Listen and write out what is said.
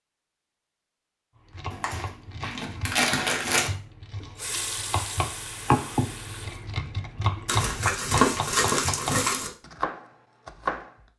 (no speech)